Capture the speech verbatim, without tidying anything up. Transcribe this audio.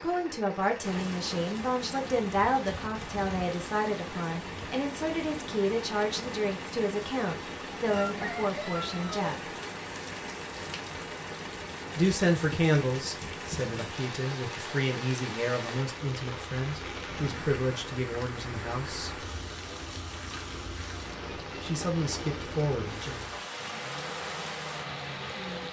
Going to a bartending machine, von Schlichten dialed the cocktail they had decided upon and inserted his key to charge the drinks to his account, filling a four-portion jug. "Do send for candles," said Rakitin, with the free and easy air of a most intimate friend who is privileged to give orders in the house. She suddenly skipped forward a jerk.